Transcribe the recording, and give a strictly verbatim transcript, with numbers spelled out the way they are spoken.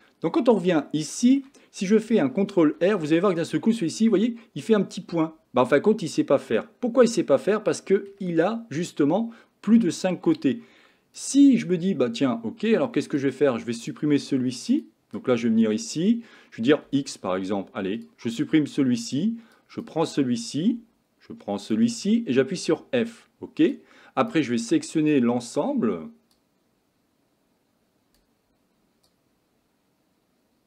Donc quand on revient ici, si je fais un contrôle R, vous allez voir que d'un seul coup, celui-ci, vous voyez, il fait un petit point. Ben, en fin de compte, il ne sait pas faire. Pourquoi il ne sait pas faire? Parce qu'il a justement plus de cinq côtés. Si je me dis, bah tiens, ok, alors qu'est-ce que je vais faire? Je vais supprimer celui-ci. Donc là, je vais venir ici. Je vais dire X, par exemple. Allez, je supprime celui-ci. Je prends celui-ci. Je prends celui-ci et j'appuie sur F. Ok. Après, je vais sélectionner l'ensemble.